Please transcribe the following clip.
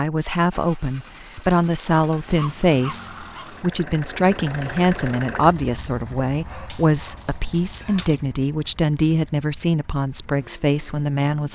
eye was half open, but on the sallow, thin face, which had been strikingly handsome in an obvious sort of way, was a peace and dignity which Dundee had never seen upon Sprague's face when the man was